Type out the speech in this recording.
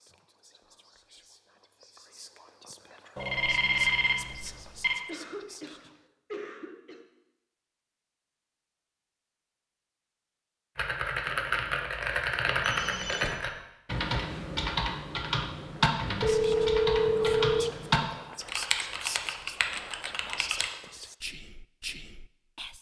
(no speech)